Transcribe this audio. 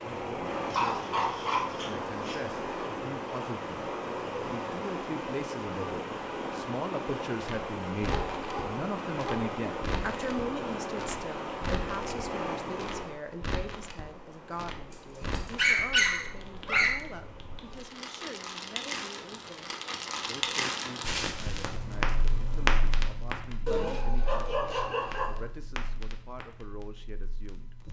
Fantastic. In 2 or 3 places in the world, small apertures have been made, none of them of any depth. After a moment he stood still, and passed his fingers through his hair and waved his head as a god might do it. Mr. Armitage made him give it all up, because he was sure he would never do anything. Those persons I recognized the futility of asking Bernie any questions. The reticence was a part of a role she had assumed.